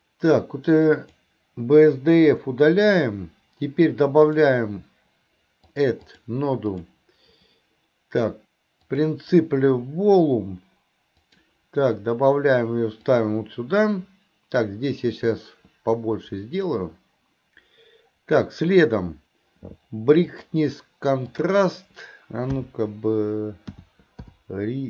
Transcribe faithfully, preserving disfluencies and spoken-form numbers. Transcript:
Так, вот би эс ди эф удаляем. Теперь добавляем add ноду. Так, principal volume. Так, добавляем ее, ставим вот сюда. Так, здесь я сейчас побольше сделаю. Так, следом brightness contrast. А ну-ка бы